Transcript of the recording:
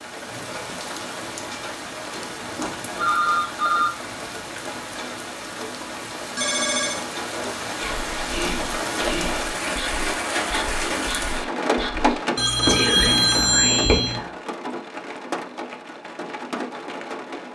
(no speech)